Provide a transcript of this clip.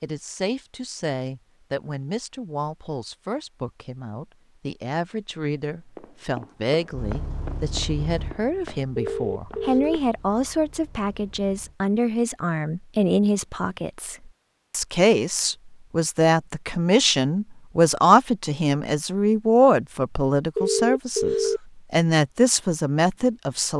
It is safe to say that when Mr. Walpole's first book came out, the average reader felt vaguely that she had heard of him before. Henry had all sorts of packages under his arm and in his pockets. His case was that the commission was offered to him as a reward for political services, and that this was a method of